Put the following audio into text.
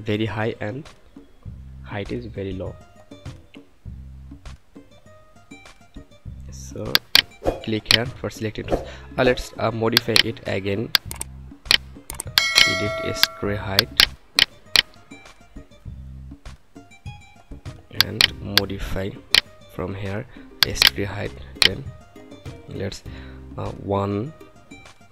very high and height is very low. So click here for selected tools. Let's modify it again. Edit stray height and modify from here stray height. Then let's 1